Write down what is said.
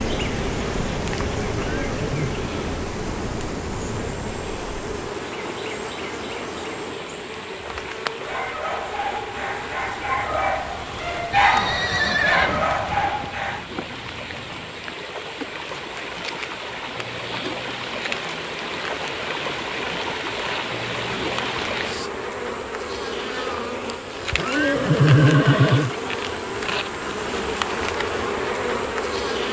(no speech)